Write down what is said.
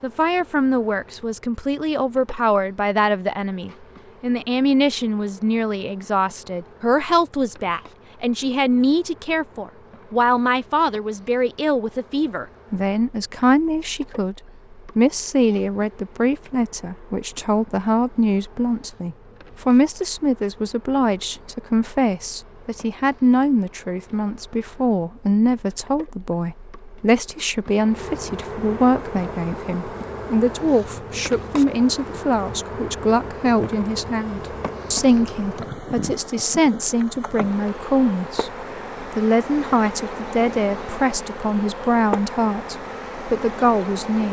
The fire from the works was completely overpowered by that of the enemy, and the ammunition was nearly exhausted. Her health was bad, and she had me to care for, while my father was very ill with a fever." Then, as kindly as she could, Miss Celia read the brief letter which told the hard news bluntly, for Mr. Smithers was obliged to confess that he had known the truth months before and never told the boy, lest he should be unfitted for the work they gave him. And the dwarf shook them into the flask which Gluck held in his hand, sinking, but its descent seemed to bring no coolness. The leaden height of the dead air pressed upon his brow and heart, but the goal was near.